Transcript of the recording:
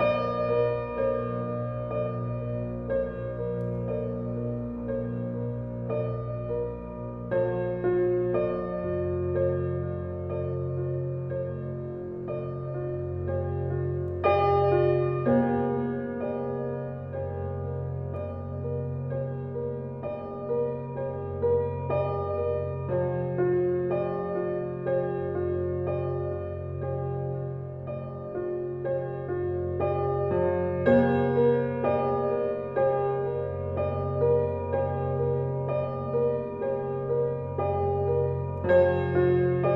(no speech)